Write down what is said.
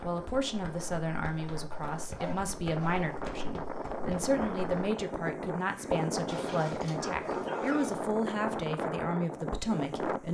While a portion of the Southern Army was across, it must be a minor portion, and certainly the major part could not span such a flood and attack. Here was a full half day for the Army of the Potomac, and